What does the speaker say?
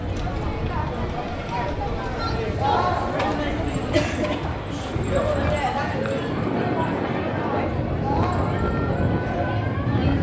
(no speech)